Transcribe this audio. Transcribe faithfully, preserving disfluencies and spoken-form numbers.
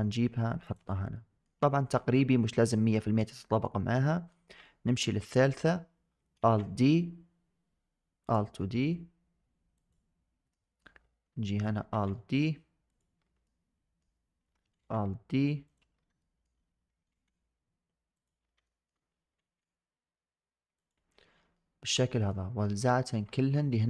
نجيبها نحطها هنا. طبعا تقريبي مش لازم مية في المية تتطابق معاها. نمشي للثالثة Alt D Alt D، نجي هنا Alt D Alt D بالشكل هذا، وزعتهن كلهن